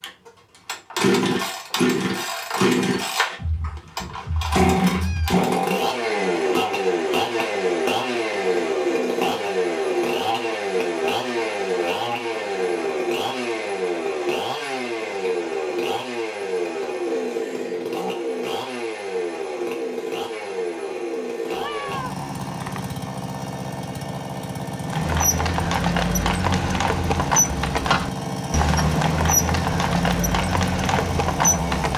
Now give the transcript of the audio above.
(no speech)